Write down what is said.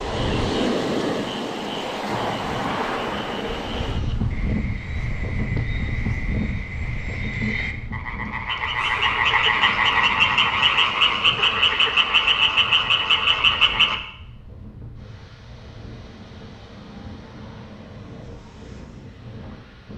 (no speech)